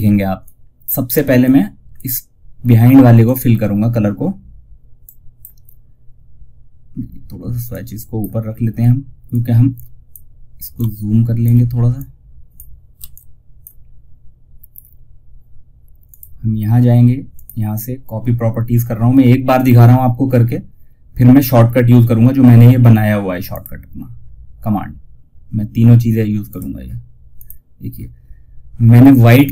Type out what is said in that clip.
देखेंगे आप। सबसे पहले मैं इस बिहाइंड वाले को फिल करूंगा कलर को। थोड़ा सा स्वैच इसको ऊपर रख लेते हैं हम, क्योंकि हम इसको जूम कर लेंगे थोड़ा सा। हम यहाँ जाएंगे, यहाँ से कॉपी प्रॉपर्टीज कर रहा हूं मैं, एक बार दिखा रहा हूं आपको करके, फिर मैं शॉर्टकट यूज करूंगा जो मैंने ये बनाया हुआ है शॉर्टकट अपना कमांड। मैं तीनों चीजें यूज करूंगा। ये देखिए मैंने व्हाइट